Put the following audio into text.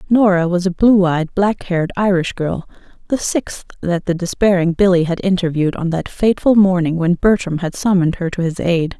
Nora was a blue-eyed, black-haired Irish girl, the 6th that the despairing Billy had interviewed on that fateful morning when Bertram had summoned her to his aid.